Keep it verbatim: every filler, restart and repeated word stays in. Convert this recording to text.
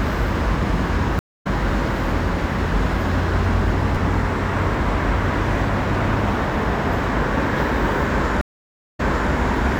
(no speech)